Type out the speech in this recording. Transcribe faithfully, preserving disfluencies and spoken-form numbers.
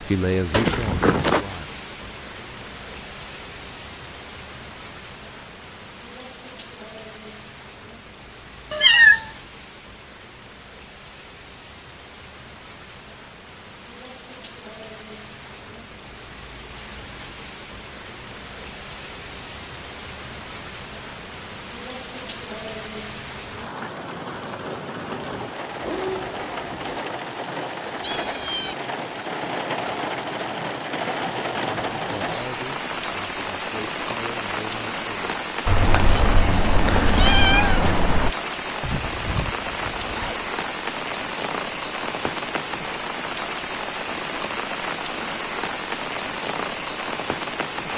Delay as we cross the blue aisle.